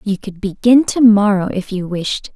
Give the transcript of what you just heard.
You could begin tomorrow if you wished.